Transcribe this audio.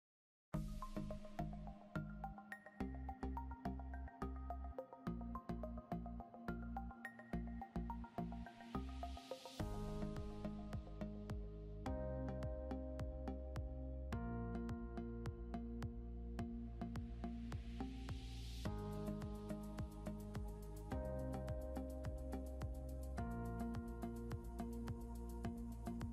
(no speech)